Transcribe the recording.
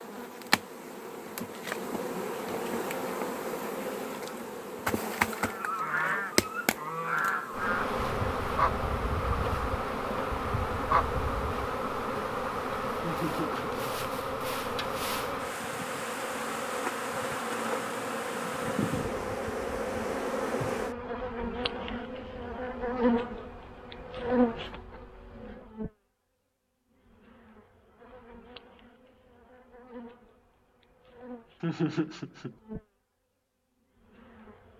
(no speech)